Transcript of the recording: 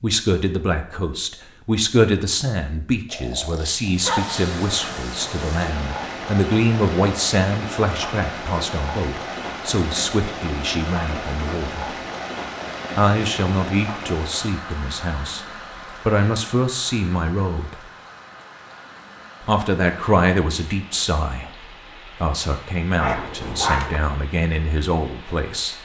We skirted the black coast, we skirted the sand beaches where the sea speaks in whispers to the land, and the gleam of white sand flashed back past our boat, so swiftly she ran upon the water. I shall not eat or sleep in this house, but I must first see my robe. After that cry there was a deep sigh. Asa came out and sat down again in his old place.